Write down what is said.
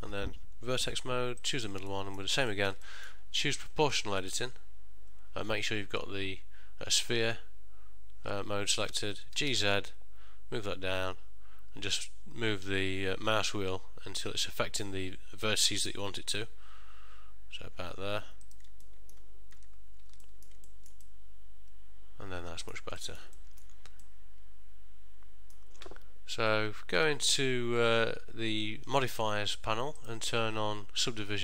and then vertex mode, choose the middle one, and we'll do the same again. Choose proportional editing, make sure you've got the sphere mode selected, GZ, move that down, and just move the mouse wheel until it's affecting the vertices that you want it to. So about there, and then that's much better. So go into the modifiers panel and turn on subdivision